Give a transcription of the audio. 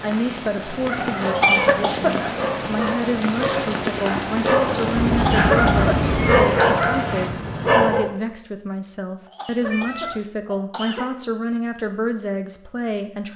I need for a fourth position. My hair is much beautiful. My thoughts remind me of the words till I get vexed with myself. It is much too fickle. My thoughts are running after birds' eggs, play, and